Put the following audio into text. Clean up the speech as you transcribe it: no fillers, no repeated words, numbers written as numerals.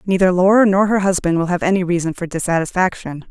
Neither Laura nor her husband will have any reason for dissatisfaction.